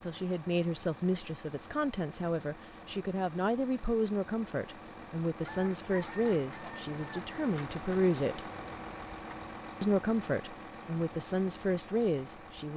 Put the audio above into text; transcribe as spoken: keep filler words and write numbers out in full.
Till she had made herself mistress of its contents, however, she could have neither repose nor comfort, and with the sun's first rays she was determined to peruse it. Nor comfort, and with the sun's first rays she